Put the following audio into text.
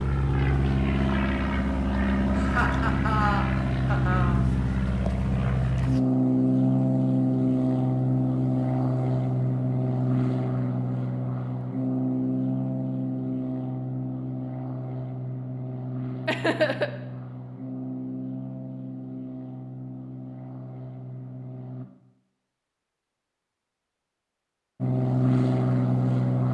(no speech)